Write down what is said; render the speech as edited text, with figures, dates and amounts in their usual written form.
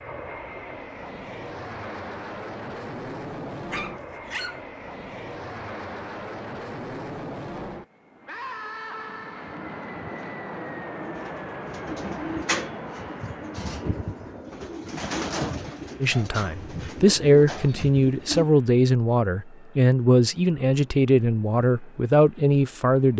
Time. This air continued several days in water and was even agitated in water without any farther